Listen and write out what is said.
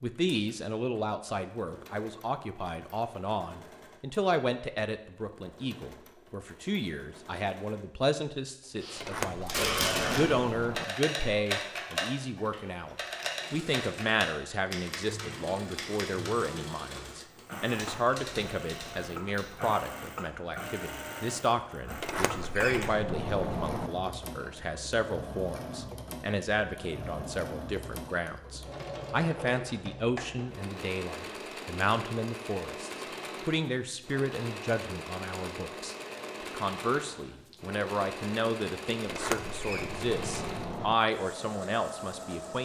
With these and a little outside work, I was occupied off and on until I went to edit the Brooklyn Eagle, where for 2 years I had one of the pleasantest sits of my life. Good owner, good pay, and easy working hours. We think of matter as having existed long before there were any minds, and it is hard to think of it as a mere product of mental activity. This doctrine, which is very widely held among philosophers, has several forms, and is advocated on several different grounds. I have fancied the ocean and the daylight, the mountain and the forest, putting their spirit and judgment on our books. Conversely, whenever I can know that a thing of a certain sort exists, I or someone else must be acquainted